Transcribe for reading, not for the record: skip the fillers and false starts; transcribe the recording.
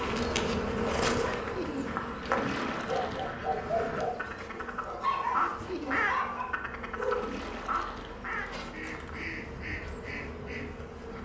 (no speech)